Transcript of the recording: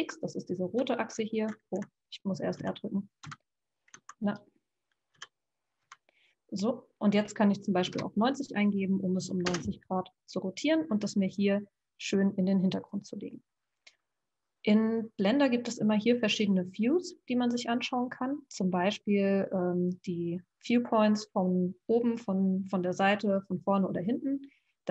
X, das ist diese rote Achse hier. Oh, ich muss erst R drücken. Na. So, und jetzt kann ich zum Beispiel auch 90 eingeben, um es um 90 Grad zu rotieren und das mir hier schön in den Hintergrund zu legen. In Blender gibt es immer hier verschiedene Views, die man sich anschauen kann. Zum Beispiel die Viewpoints von oben, von der Seite, von vorne oder hinten.